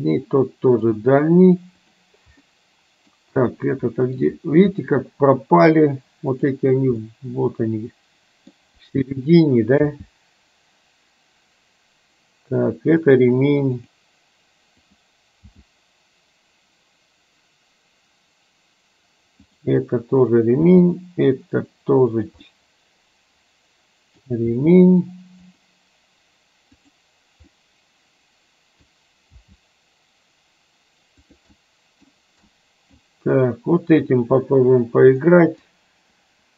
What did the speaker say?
И тот тоже дальний. Так, это-то где? Видите, как пропали вот эти они, вот они, в середине, да? Так, это ремень. Это тоже ремень, это тоже ремень. Так, вот этим попробуем поиграть.